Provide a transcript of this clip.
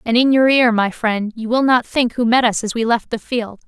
And in your ear, my friend, you will not think who met us as we left the field.